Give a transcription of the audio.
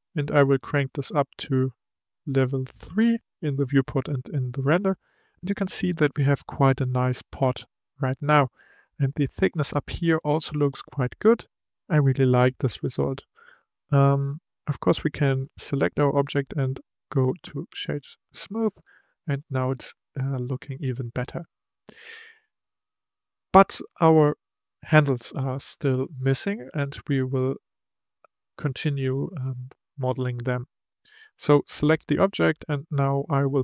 and I will crank this up to level 3 in the viewport and in the render. And you can see that we have quite a nice pod right now. And the thickness up here also looks quite good. I really like this result. Of course, we can select our object and go to Shade Smooth, and now it's looking even better. But our handles are still missing, and we will continue modeling them. So select the object, and now I will